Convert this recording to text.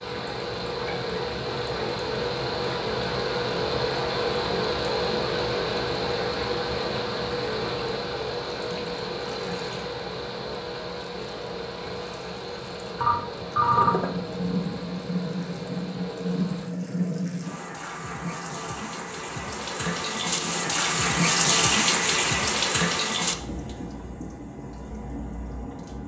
(no speech)